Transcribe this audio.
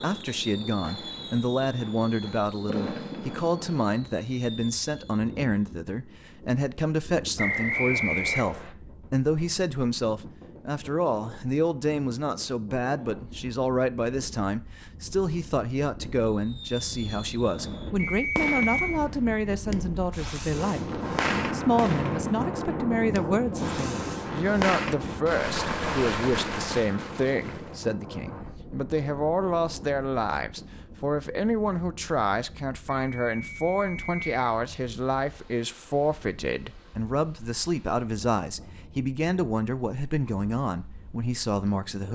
After she had gone, and the lad had wandered about a little, he called to mind that he had been sent on an errand thither, and had come to fetch something for his mother's health. And though he said to himself, "After all, the old dame was not so bad, but she's all right by this time," still he thought he ought to go and just see how she was. When great men are not allowed to marry their sons and daughters as they like, small men must not expect to marry their words as they like. "You're not the first who has wished the same thing," said the king, "but they have all lost their lives. For if anyone who tries can't find her in 24 hours, his life is forfeited." And rubbed the sleep out of his eyes, he began to wonder what had been going on, when he saw the marks of the